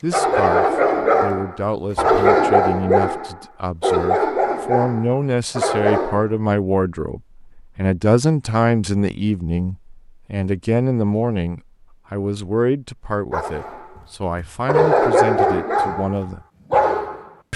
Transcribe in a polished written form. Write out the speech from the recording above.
This scarf, they were doubtless penetrating enough to observe, formed no necessary part of my wardrobe, and 12 times in the evening, and again in the morning, I was worried to part with it, so I finally presented it to one of them.